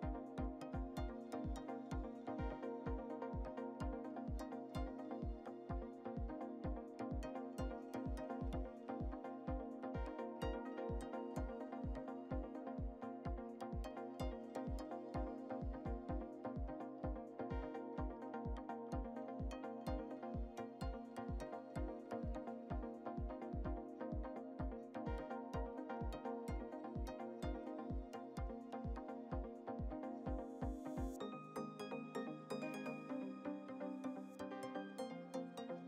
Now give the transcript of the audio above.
(no speech)